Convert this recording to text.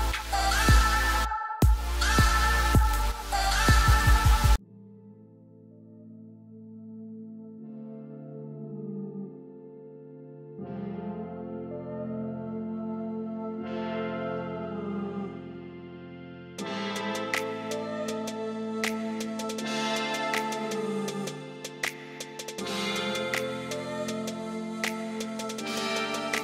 (no speech)